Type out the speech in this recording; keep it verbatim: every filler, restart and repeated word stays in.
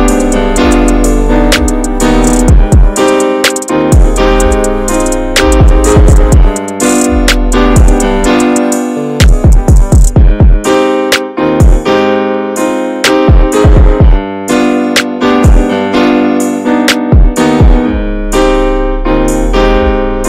(no speech)